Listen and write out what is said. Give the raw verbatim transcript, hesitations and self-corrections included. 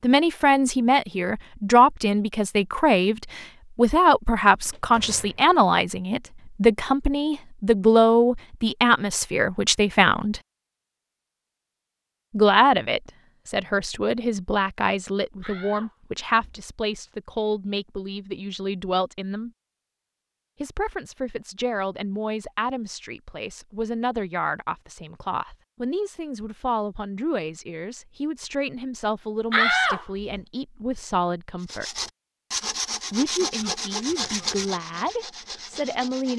The many friends he met here dropped in because they craved, without perhaps consciously analyzing it, the company, the glow, the atmosphere which they found. "Glad of it," said Hurstwood, his black eyes lit with a warmth which half displaced the cold make-believe that usually dwelt in them. His preference for Fitzgerald and Moy's Adams Street place was another yard off the same cloth. When these things would fall upon Drouet's ears, he would straighten himself a little more stiffly and eat with solid comfort. "Would you indeed be glad?" said Emmeline